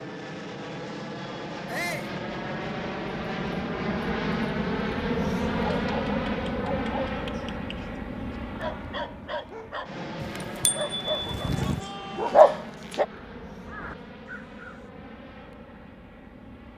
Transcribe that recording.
(no speech)